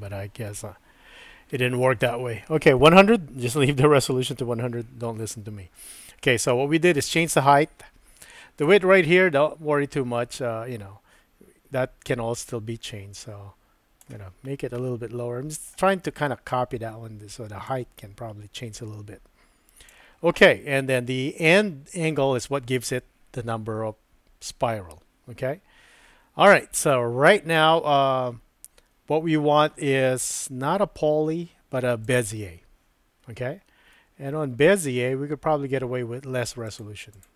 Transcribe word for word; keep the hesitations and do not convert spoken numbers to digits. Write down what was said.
but I guess uh, it didn't work that way. Okay, one hundred, just leave the resolution to one hundred. Don't listen to me. Okay, so what we did is change the height. The width right here, don't worry too much. Uh, you know, that can all still be changed. So I'm gonna make it a little bit lower. I'm just trying to kind of copy that one so the height can probably change a little bit. Okay, and then the end angle is what gives it the number of spiral. Okay, all right, so right now uh, what we want is not a Pauli but a Bezier. Okay, and on Bezier we could probably get away with less resolution.